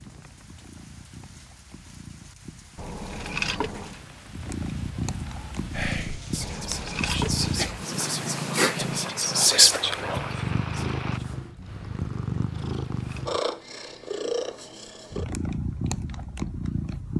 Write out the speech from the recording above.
(no speech)